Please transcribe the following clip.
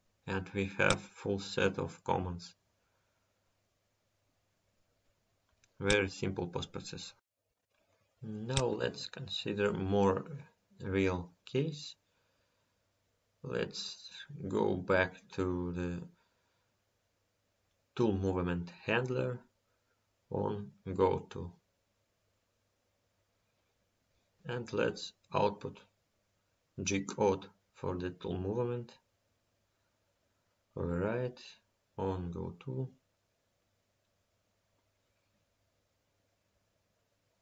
and we have full set of commands. Very simple post-processor. Now let's consider more real case. Let's go back to the tool movement handler on GoTo, and let's output G-code for the tool movement. Override on GoTo.